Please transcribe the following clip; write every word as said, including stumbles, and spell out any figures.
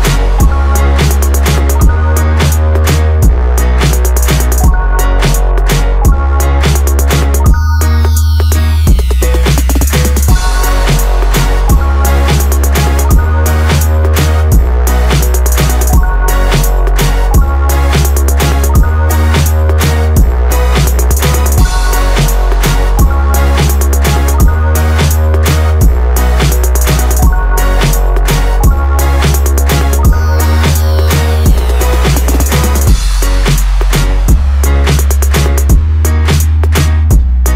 (no speech)